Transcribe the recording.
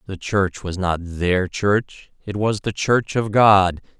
The church was not their church. It was the church of God,